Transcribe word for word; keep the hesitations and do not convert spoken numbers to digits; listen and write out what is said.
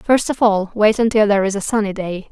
First of all, wait until there is a sunny day.